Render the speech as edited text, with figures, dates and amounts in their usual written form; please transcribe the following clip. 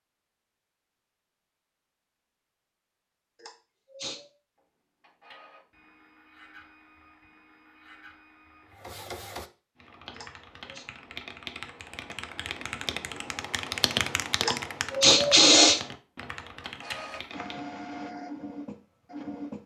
(no speech)